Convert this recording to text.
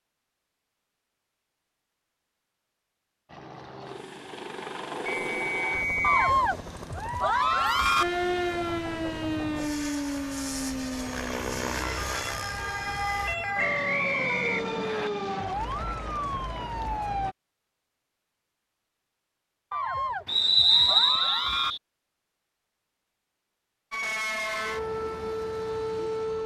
(no speech)